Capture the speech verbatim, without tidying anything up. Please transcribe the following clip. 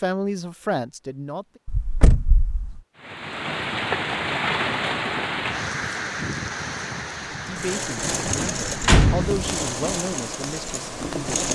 families of France did not although she was well known as the mistress of English